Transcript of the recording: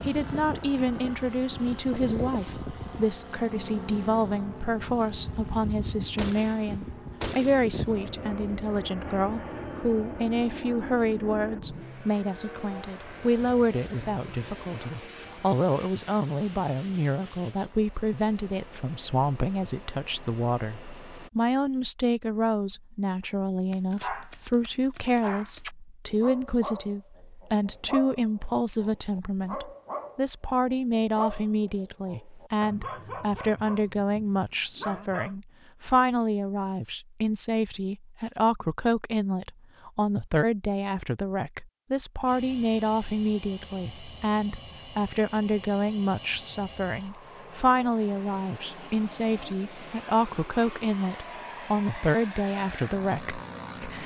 He did not even introduce me to his wife, this courtesy devolving perforce upon his sister Marion, a very sweet and intelligent girl, who, in a few hurried words, made us acquainted. We lowered it without difficulty, although it was only by a miracle that we prevented it from swamping as it touched the water. My own mistake arose, naturally enough, through too careless, too inquisitive, and too impulsive a temperament. This party made off immediately, and, after undergoing much suffering, finally arrived, in safety, at Ocracoke Inlet, on the 3rd day after the wreck. This party made off immediately, and, after undergoing much suffering, finally arrived, in safety, at Ocracoke Inlet, on the 3rd day after the wreck.